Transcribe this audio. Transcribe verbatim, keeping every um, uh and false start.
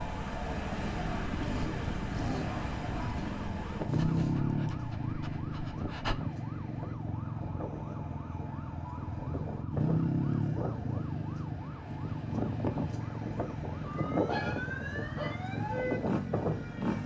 (no speech)